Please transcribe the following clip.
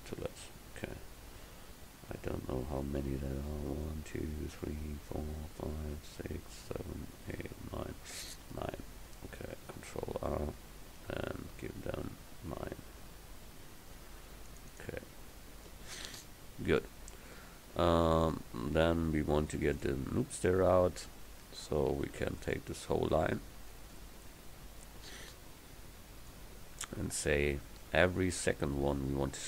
to left. Okay. I don't know how many there are. 1, 2, 3, 4, 5, 6, 7, 8, 9. 9. Okay, Control R and give them 9. Okay. Good. Then we want to get the noob stair out, so we can take this whole line and say every second one we want to